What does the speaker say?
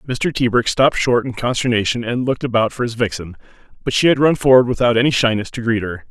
Mr. Teebrick stopped short in consternation and looked about for his vixen, but she had run forward without any shyness to greet her.